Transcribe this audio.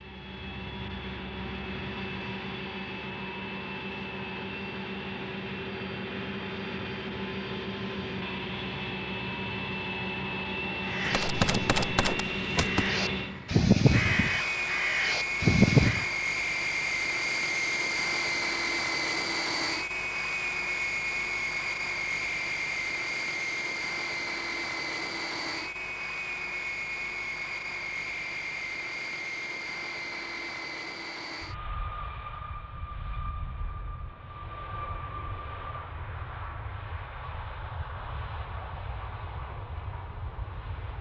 (no speech)